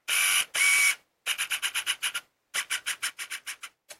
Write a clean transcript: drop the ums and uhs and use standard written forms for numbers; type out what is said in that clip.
(no speech)